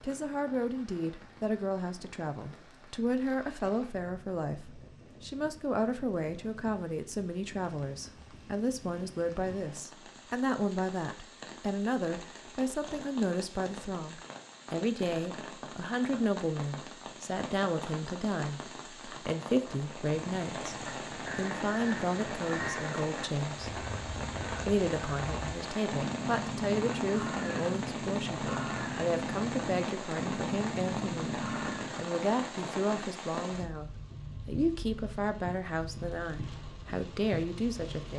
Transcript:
'Tis a hard road indeed that a girl has to travel, to win her a fellow farer for life. She must go out of her way to accommodate so many travelers, and this one is lured by this, and that one by that, and another by something unnoticed by the throng. Every day 100 noblemen sat down with him to dine, and 50 brave knights, in fine velvet coats and gold chains, waited upon him at his table. But to tell you the truth, I am only his poor shepherd, and I have come to beg your pardon for him and for me. And with that he threw off his long gown. That you keep a far better house than I. How dare you do such a thing?